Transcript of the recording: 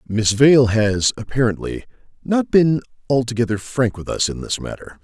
Miss Vale has, apparently, not been altogether frank with us in this matter.